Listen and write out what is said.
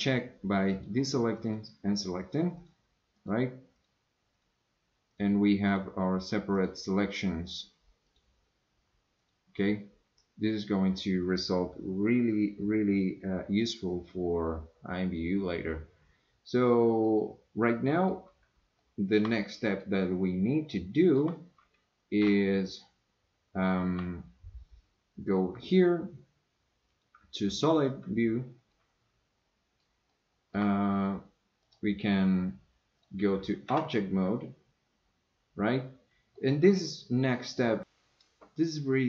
check by deselecting and selecting, right? And we have our separate selections. Okay, this is going to result really useful for IMVU later. So right now, the next step that we need to do is go here to solid view. We can go to object mode, right? And this next step, this is really